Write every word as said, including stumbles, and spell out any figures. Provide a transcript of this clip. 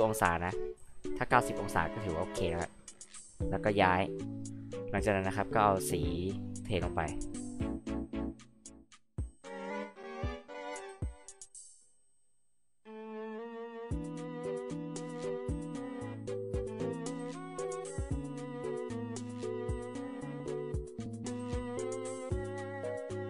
องศานะถ้าเก้าสิบองศาก็ถือว่าโอเคแล้วแล้วก็ย้ายหลังจากนั้นนะครับก็เอาสีเทลงไป